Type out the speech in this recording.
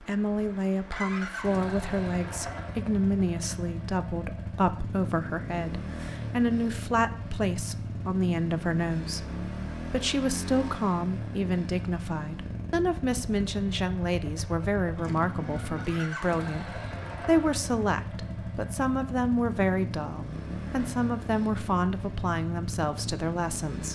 Emily lay upon the floor with her legs ignominiously doubled up over her head, and a new flat place on the end of her nose. But she was still calm, even dignified. None of Miss Minchin's young ladies were very remarkable for being brilliant. They were select, but some of them were very dull, and some of them were fond of applying themselves to their lessons.